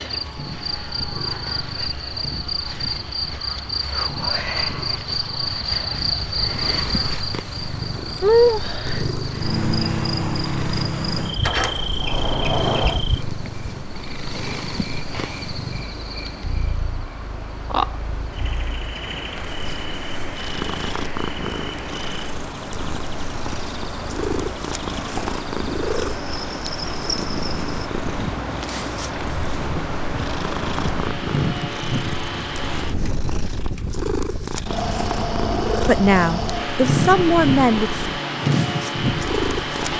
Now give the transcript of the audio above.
But now, if some more men would